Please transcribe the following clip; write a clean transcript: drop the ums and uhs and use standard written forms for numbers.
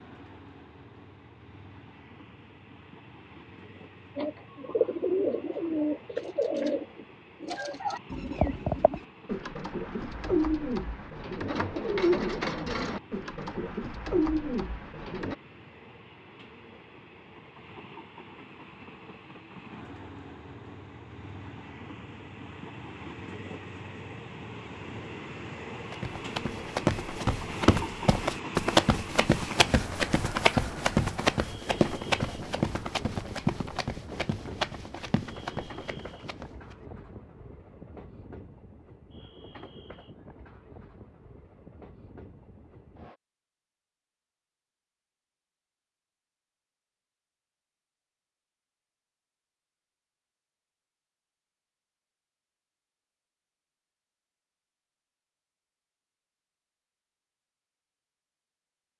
(no speech)